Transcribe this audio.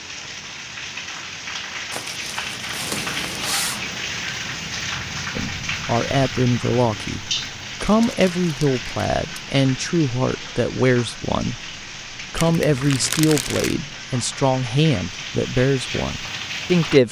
Are at Inverlochie. Come every hill-plaid and true heart that wears one. Come every steel blade and strong hand that bears one. Distinctive